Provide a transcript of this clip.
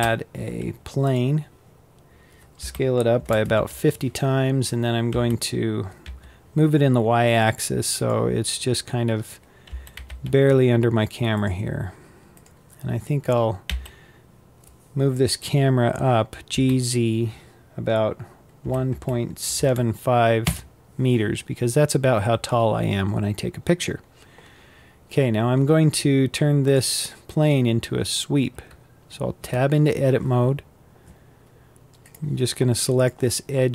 add a plane, scale it up by about 50 times, and then I'm going to move it in the y-axis so it's just kind of barely under my camera here. And I think I'll move this camera up GZ about 1.75 meters because that's about how tall I am when I take a picture. Okay, now I'm going to turn this plane into a sweep. So I'll tab into edit mode. I'm just going to select this edge